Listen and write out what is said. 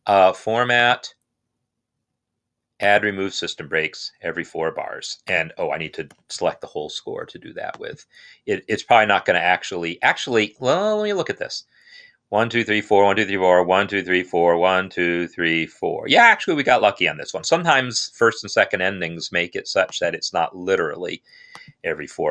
Format, add, remove system breaks every 4 bars. And, I need to select the whole score to do that with. It's probably not going to actually, well, let me look at this. 1, 2, 3, 4, 1, 2, 3, 4, 1, 2, 3, 4, 1, 2, 3, 4. Yeah, actually, we got lucky on this one. Sometimes first and second endings make it such that it's not literally every 4